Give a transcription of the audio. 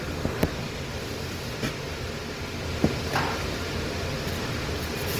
(no speech)